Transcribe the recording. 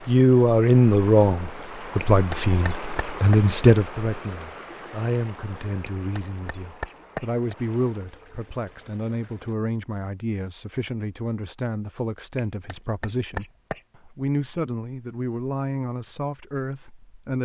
"You are in the wrong," replied the fiend, "and instead of threatening, I am content to reason with you." But I was bewildered, perplexed, and unable to arrange my ideas sufficiently to understand the full extent of his proposition. We knew suddenly that we were lying on a soft earth, and that